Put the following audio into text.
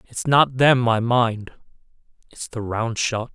It's not them I mind. It's the round shot.